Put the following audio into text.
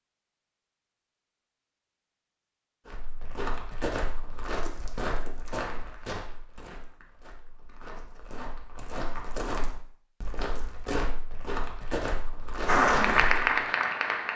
(no speech)